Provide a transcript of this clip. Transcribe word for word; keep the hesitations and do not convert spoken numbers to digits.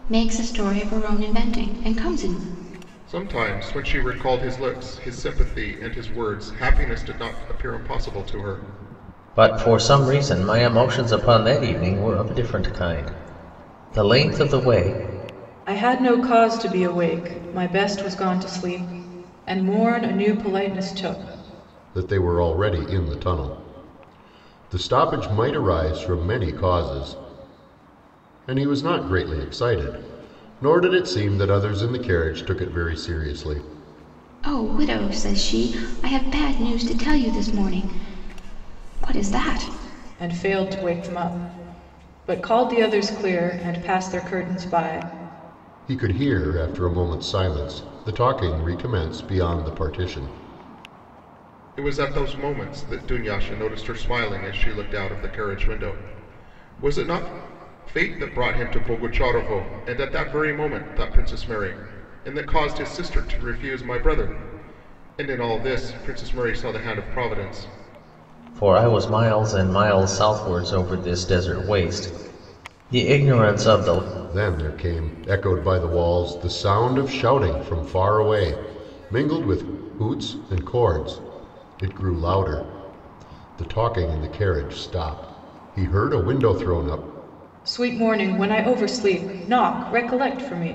makes a story of her own inventing, and comes in. Sometimes, when she recalled his looks, his sympathy, and his words, happiness did not appear impossible to her. But for some reason my emotions upon that evening were of a different kind. The length of the way... I had no cause to be awake, my best was gone to sleep, and morn a new politeness took. That they were already in the tunnel. The stoppage might arise from many causes, and he was not greatly excited, nor did it seem that others in the carriage took it very seriously. "Oh, widow," says she, "I have bad news to tell you this morning." "What is that?" and failed to wake them up, but called the others clear and passed their curtains by. He could hear, after a moment's silence, the talking recommence beyond the partition. It was at those moments that Dunyasha noticed her smiling as she looked out of the carriage window. Was it not fate that brought him to Bogucharovo, and at that very moment, thought Princess Mary, and that caused his sister to refuse my brother? And in all this, Princess Mary saw the hand of Providence. For I was miles and miles southwards over this desert waste. The ignorance of the... Then there came, echoed by the walls, the sound of shouting from far away, mingled with hoots and chords. It grew louder. The talking in the carriage stopped. He heard a window thrown up. "Sweet morning, when I oversleep, knock, recollect for me."